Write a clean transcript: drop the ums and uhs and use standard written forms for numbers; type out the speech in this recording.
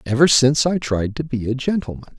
ever since I tried to be a gentleman.